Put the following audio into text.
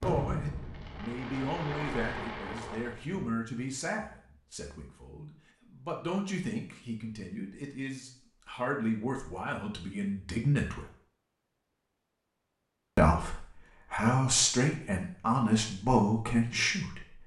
Oh, it may be only that it was their humor to be sad, said Wingfold. But don't you think, he continued, it is hardly worthwhile to be indignant with? How straight and honest bow can shoot.